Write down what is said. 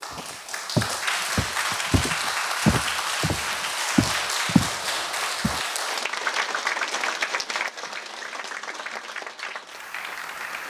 (no speech)